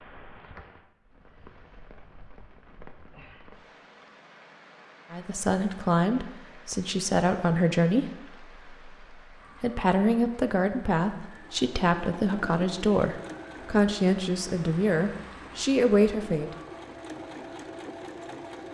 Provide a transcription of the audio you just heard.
High the sun had climbed since she set out on her journey, and pattering up the garden path, she tapped at the cottage door. Conscientious and demure, she awaited her fate.